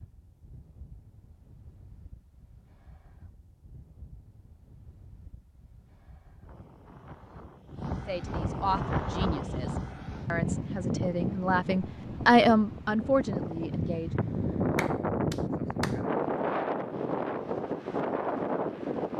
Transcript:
Say to these author geniuses, parents hesitating and laughing, I am unfortunately engaged.